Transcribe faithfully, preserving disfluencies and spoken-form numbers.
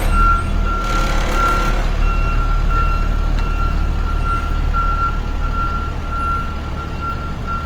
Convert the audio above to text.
(no speech)